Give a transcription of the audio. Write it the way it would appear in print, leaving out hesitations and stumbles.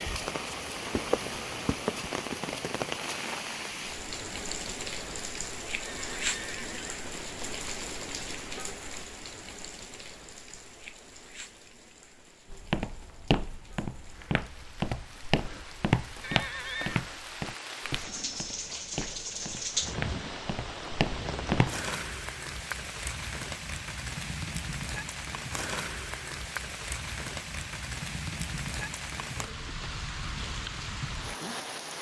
(no speech)